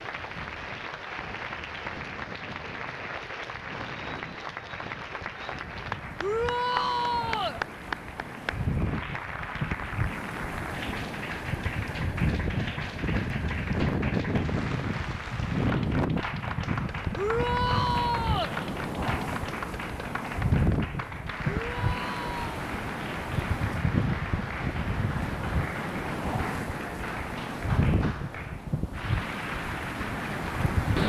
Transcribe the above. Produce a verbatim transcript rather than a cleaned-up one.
(no speech)